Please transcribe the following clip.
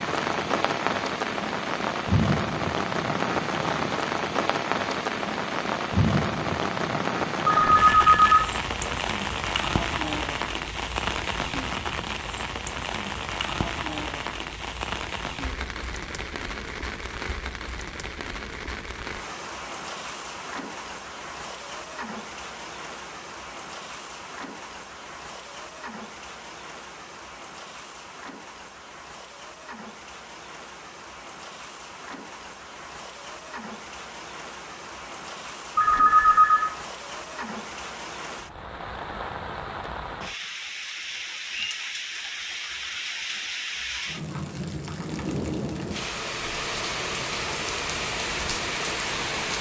(no speech)